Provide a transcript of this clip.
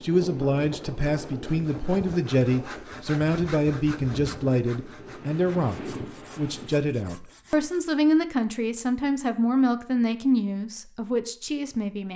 She was obliged to pass between the point of the jetty, surmounted by a beacon just lighted, and a rock, which jutted out. Persons living in the country sometimes have more milk than they can use, of which cheese may be made.